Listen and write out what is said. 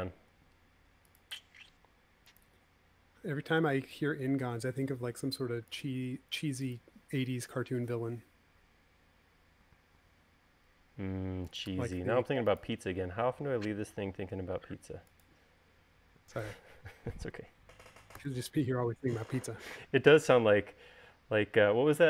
Every time I hear Ingons, I think of like some sort of cheesy 80s cartoon villain. Cheesy. Like now I'm thinking about pizza again. How often do I leave this thing thinking about pizza? Sorry. It's okay. I should just be here always thinking about pizza. It does sound like what was that?